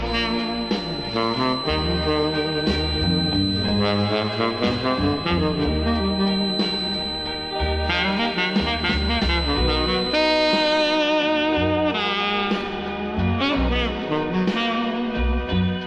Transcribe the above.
(no speech)